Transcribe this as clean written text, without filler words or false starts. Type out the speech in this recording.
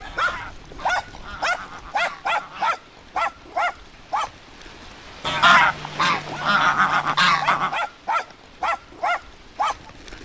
(no speech)